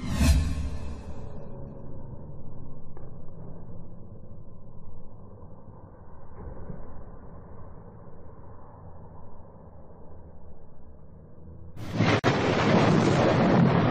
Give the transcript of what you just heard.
(no speech)